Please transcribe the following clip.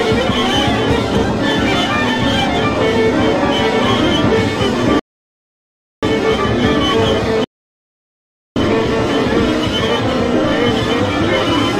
(no speech)